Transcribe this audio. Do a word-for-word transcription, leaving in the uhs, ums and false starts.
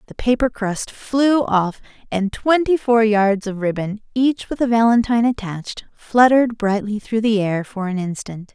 The paper crust flew off, and twenty-four yards of ribbon, each with a valentine attached, fluttered brightly through the air for an instant.